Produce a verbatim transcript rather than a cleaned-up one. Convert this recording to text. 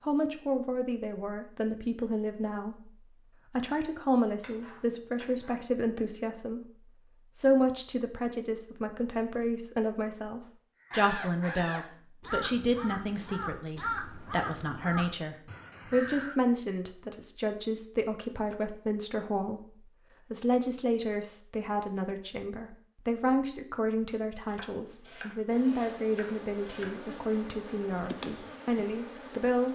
how much more worthy they were than the people who live now. I try to calm a little this retrospective enthusiasm, so much to the prejudice of my contemporaries and of myself. Jocelyn rebelled, but she did nothing secretly. That was not her nature. We've just mentioned that as judges they occupied Westminster Hall. As legislators they had another chamber. They ranked according to their titles, and within their grade of nobility according to seniority. Finally, the bill,